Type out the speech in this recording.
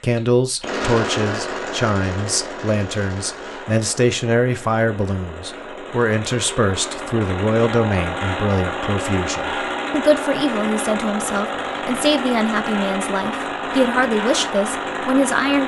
candles, torches, chimes, lanterns, and stationary fire balloons were interspersed through the royal domain in brilliant profusion. Good for evil, he said to himself, and saved the unhappy man's life. He had hardly wished this when his iron